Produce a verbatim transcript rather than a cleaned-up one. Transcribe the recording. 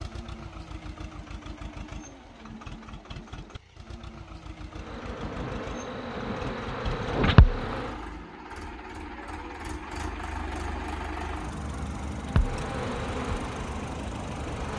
(no speech)